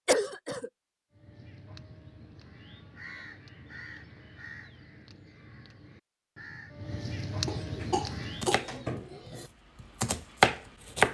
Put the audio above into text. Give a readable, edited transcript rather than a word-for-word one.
(no speech)